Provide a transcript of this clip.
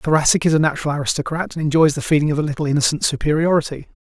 Thoracic is a natural aristocrat and enjoys the feeling of a little innocent superiority.